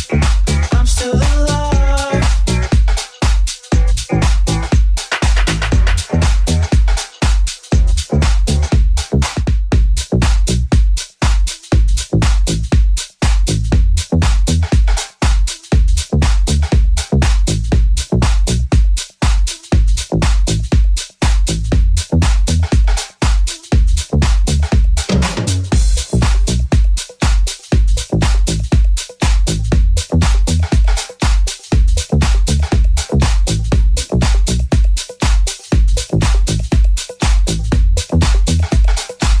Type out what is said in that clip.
(no speech)